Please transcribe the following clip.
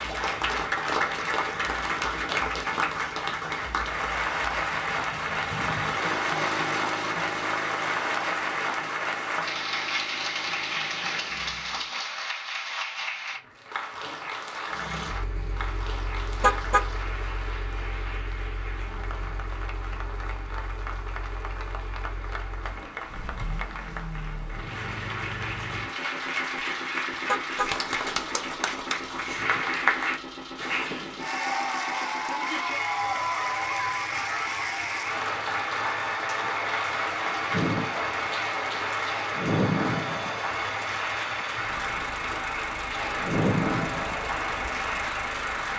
(no speech)